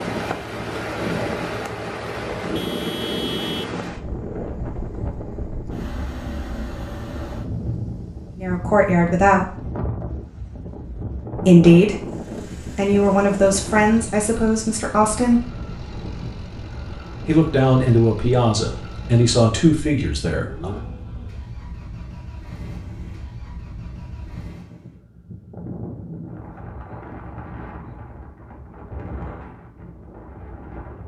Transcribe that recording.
Near a courtyard without. Indeed. And you were one of those friends, I suppose, Mr. Austin? He looked down into a piazza, and he saw two figures there.